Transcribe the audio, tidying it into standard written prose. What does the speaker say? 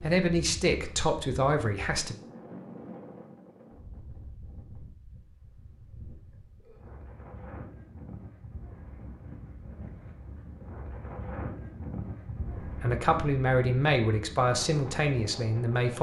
An ebony stick topped with ivory has to... And a couple who married in May would expire simultaneously in the May